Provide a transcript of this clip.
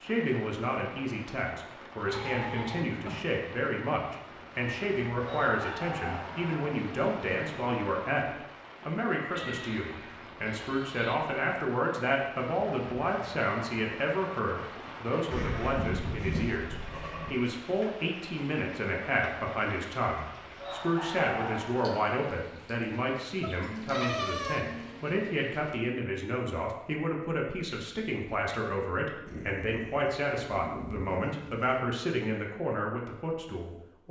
Shaving was not an easy task, for his hand continued to shake very much, and shaving requires attention even when you don't dance while you are at it. A Merry Christmas to you. And Scrooge said often afterwards that, of all the blithe sounds he had ever heard, those were the blithest in his ears. He was full 18 minutes and a half behind his time. Scrooge sat with his door wide open, that he might see him come into the tent. But if he had cut the end of his nose off, he would have put a piece of sticking plaster over it, and been quite satisfied, for the moment, about her sitting in the corner with the footstool,